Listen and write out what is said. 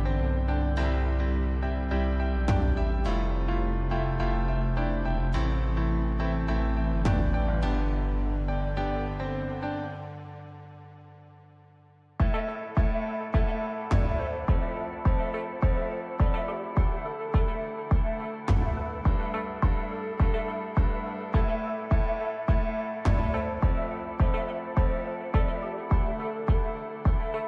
(no speech)